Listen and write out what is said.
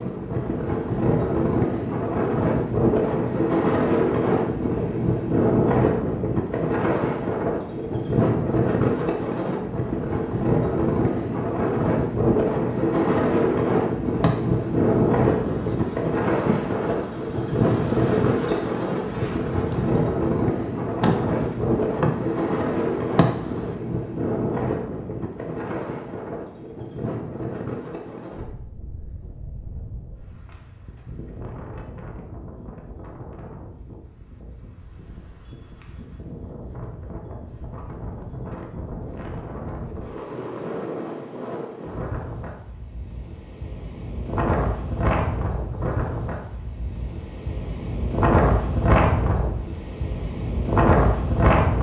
(no speech)